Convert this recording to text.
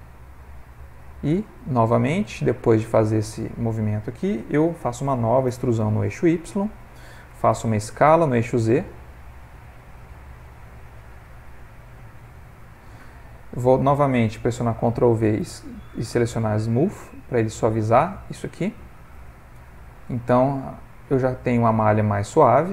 E, novamente, depois de fazer esse movimento aqui, eu faço uma nova extrusão no eixo Y, faço uma escala no eixo Z, vou novamente pressionar Ctrl V e selecionar Smooth para ele suavizar isso aqui. Então, eu já tenho uma malha mais suave.